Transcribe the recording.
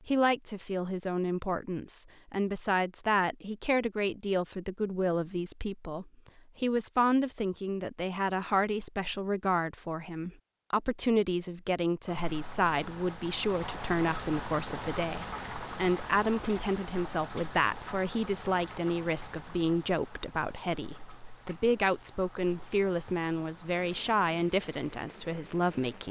He liked to feel his own importance, and besides that, he cared a great deal for the goodwill of these people. He was fond of thinking that they had a hearty special regard for him. Opportunities of getting to Hetty's side would be sure to turn up in the course of the day, and Adam contented himself with that, for he disliked any risk of being joked about Hetty. The big, outspoken, fearless man was very shy and diffident as to his love-making.